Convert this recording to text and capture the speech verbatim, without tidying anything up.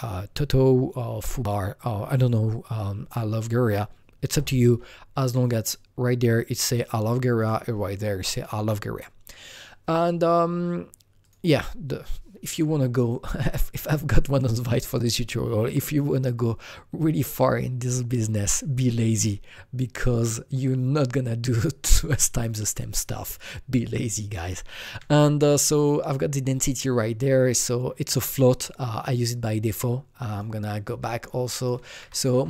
uh, Toto, uh, Fubar, uh, I don't know, um, I love Guerrilla. It's up to you. As long as right there it say I love Guerrilla, right there say I love Guerrilla. And um, yeah, the, if you want to go, if I've got one advice for this tutorial, if you want to go really far in this business, be lazy, because you're not gonna do twice times the same stuff. Be lazy, guys. And uh, so I've got the density right there, so it's a float. uh, I use it by default. uh, I'm gonna go back also. So